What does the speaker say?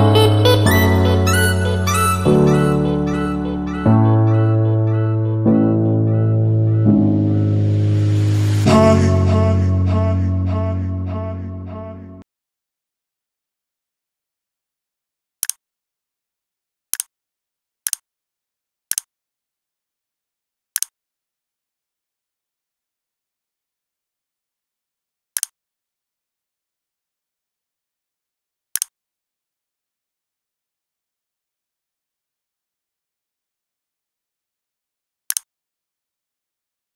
(no speech)